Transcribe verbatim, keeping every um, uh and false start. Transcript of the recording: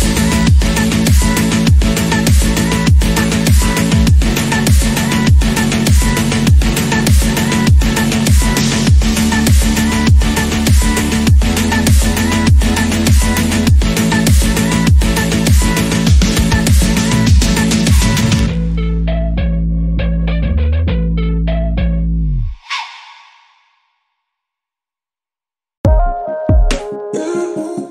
(no speech)